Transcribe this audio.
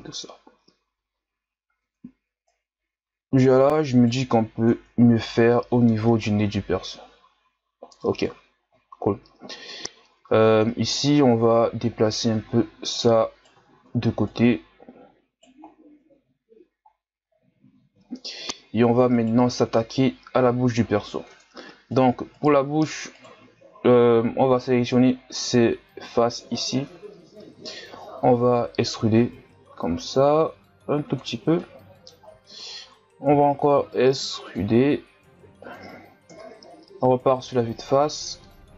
de ça. Là, je me dis qu'on peut mieux faire au niveau du nez du perso. Ok, cool. Ici, on va déplacer un peu ça de côté. Et on va maintenant s'attaquer à la bouche du perso. Donc, pour la bouche, on va sélectionner ces faces ici. On va extruder comme ça, un tout petit peu. On va encore extruder. On repart sur la vue de face.